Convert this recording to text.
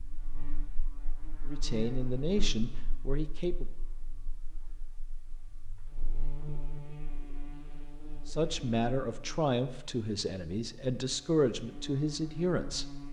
retain in the nation were he capable. Such matter of triumph to his enemies and discouragement to his adherents.